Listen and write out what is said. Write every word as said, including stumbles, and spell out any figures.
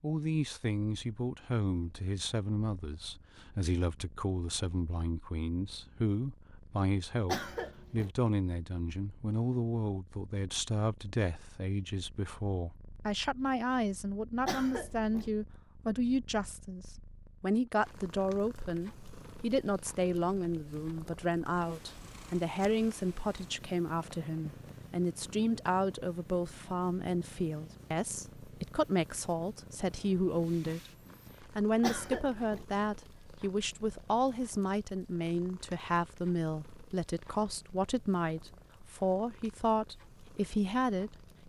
All these things he brought home to his seven mothers, as he loved to call the seven blind queens, who, by his help, lived on in their dungeon when all the world thought they had starved to death ages before. I shut my eyes and would not understand you or do you justice. When he got the door open, he did not stay long in the room, but ran out, and the herrings and pottage came after him, and it streamed out over both farm and field. Yes, it could make salt, said he who owned it. And when the skipper heard that, he wished with all his might and main to have the mill, let it cost what it might, for, he thought, if he had it,